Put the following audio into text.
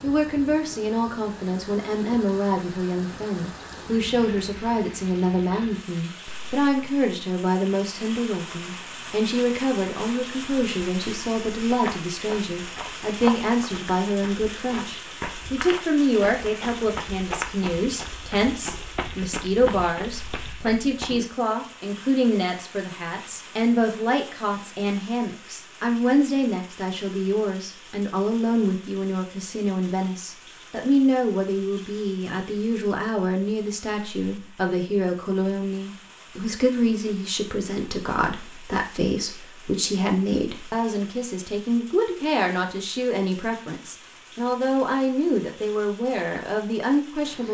We were conversing in all confidence when M arrived with her young friend, who showed her surprise at seeing another man with me; but I encouraged her by the most tender welcome, and she recovered all her composure when she saw the delight of the stranger at being answered by her in good French. We took from New York a couple of canvas canoes, tents, mosquito bars, plenty of cheesecloth, including nets for the hats, and both light cots and hammocks. On Wednesday next I shall be yours, and all alone with you in your casino in Venice. Let me know whether you will be at the usual hour near the statue of the hero Colleoni. It was good reason he should present to God that face which he had made. 1,000 kisses, taking good care not to shew any preference, and although I knew that they were aware of the unquestionable